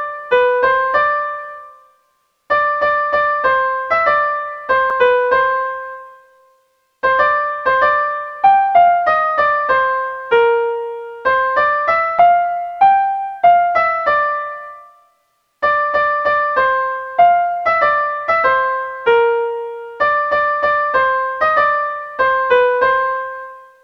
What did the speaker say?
(no speech)